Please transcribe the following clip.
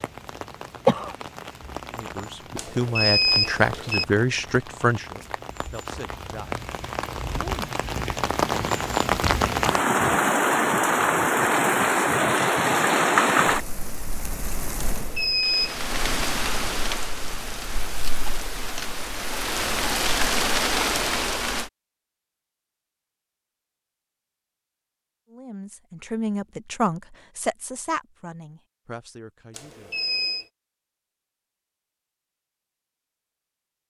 Neighbors with whom I had contracted a very strict friendship fell sick and died. Limbs and trimming up the trunk sets the sap running. Perhaps they are cayuga.